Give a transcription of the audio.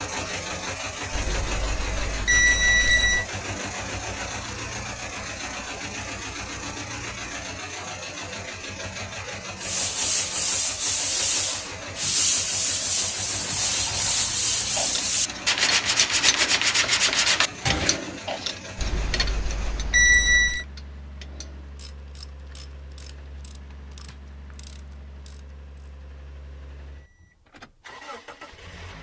(no speech)